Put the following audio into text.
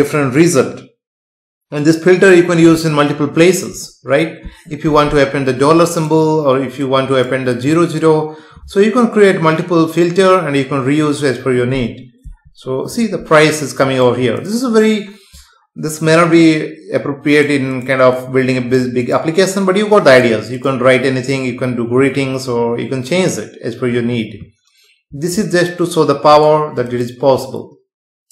different result. And this filter you can use in multiple places, right? If you want to append the dollar symbol, or if you want to append the 00, so you can create multiple filter and you can reuse as per your need. So see, the price is coming over here. This may not be appropriate in kind of building a big application, but you got the ideas. You can write anything, you can do greetings, or you can change it as per your need. This is just to show the power that it is possible.